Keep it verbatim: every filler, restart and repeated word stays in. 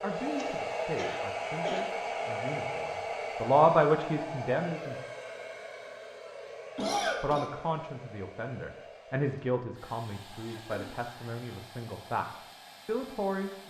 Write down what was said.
Our beings of the state are simple and uniform. The law by which he is condemned is put on the conscience of the offender, and his guilt is calmly proved by the testimony of a single fact. Dilatory